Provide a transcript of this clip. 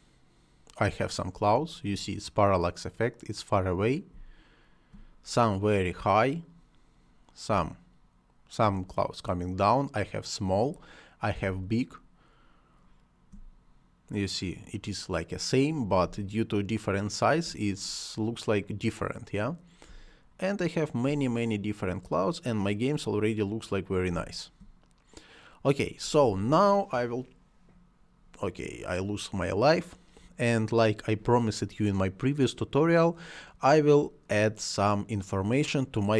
I have some clouds. You see it's parallax effect. It's far away. Some very high. Some clouds coming down. I have small. I have big. You see, it is like a same, but due to different size, it looks like different, yeah? And I have many different clouds, and my games already looks like very nice. Okay, so now I will... Okay, I lose my life, and like I promised you in my previous tutorial, I will add some information to my